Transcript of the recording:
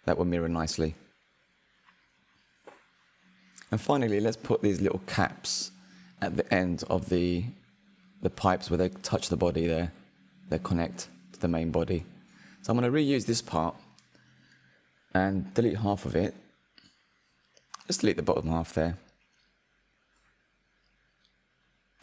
that will mirror nicely. And finally, let's put these little caps at the end of the pipes where they touch the body there. They connect to the main body. So I'm going to reuse this part and delete half of it. Just delete the bottom half there.